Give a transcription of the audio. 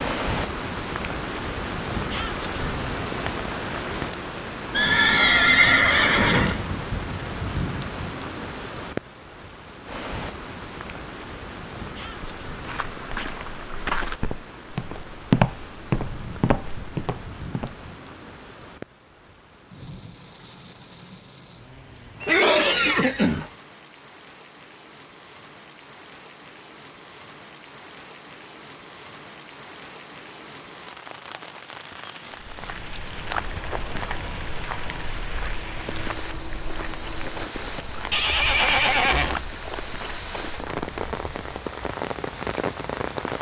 (no speech)